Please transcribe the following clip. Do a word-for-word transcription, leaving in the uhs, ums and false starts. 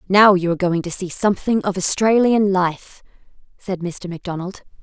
"Now you are going to see something of Australian life," said Mister MacDonald.